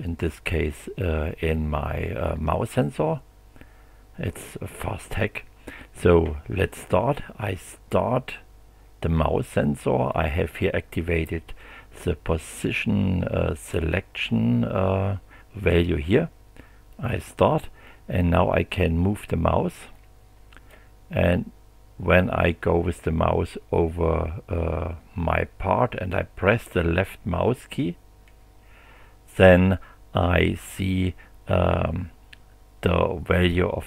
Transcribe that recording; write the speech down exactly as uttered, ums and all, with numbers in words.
in this case uh, in my uh, mouse sensor. It's a fast hack. So let's start. I start the mouse sensor. I have here activated the position uh, selection uh, value here. I start, and now I can move the mouse, and when I go with the mouse over uh, my part and I press the left mouse key, then I see um, the value of